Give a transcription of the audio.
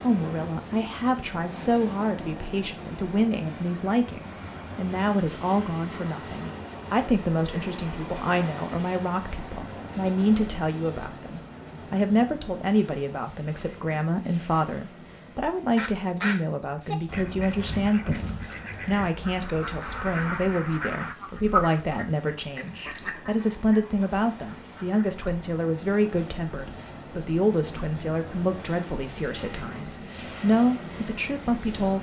Oh, Marilla, I have tried so hard to be patient and to win Anthony's liking, and now it has all gone for nothing. I think the most interesting people I know are my rock people, and I mean to tell you about them. I have never told anybody about them except Grandma and Father, but I would like to have you know about them because you understand things. Now I can't go till spring, but they will be there, for people like that never change. That is the splendid thing about them. The youngest twin sailor was very good-tempered, but the oldest twin sailor can look dreadfully fierce at times. No, if the truth must be told,